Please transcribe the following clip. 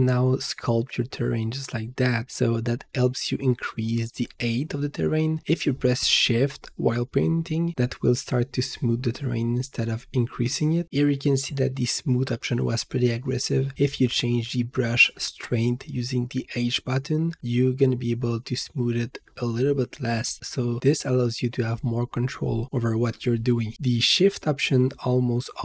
Now sculpt your terrain just like that. So that helps you increase the height of the terrain. If you press Shift while painting, that will start to smooth the terrain instead of increasing it. Here you can see that the smooth option was pretty aggressive. If you change the brush strength using the H button, you're going to be able to smooth it a little bit less. So this allows you to have more control over what you're doing. The Shift option almost